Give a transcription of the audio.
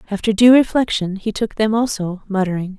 After due reflection he took them also, muttering,